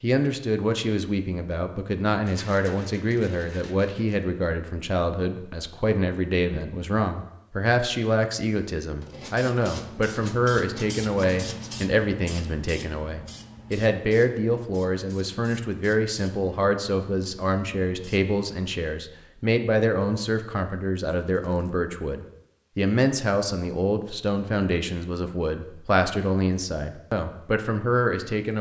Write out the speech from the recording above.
He understood what she was weeping about, but could not in his heart at once agree with her that what he had regarded from childhood as quite an everyday event was wrong. Perhaps she lacks egotism. I don't know, but from her is taken away, and everything has been taken away. It had bare deal floors and was furnished with very simple, hard sofas, armchairs, tables, and chairs, made by their own serf carpenters out of their own birch wood. The immense house on the old stone foundations was of wood, plastered only inside. No, but from her is taken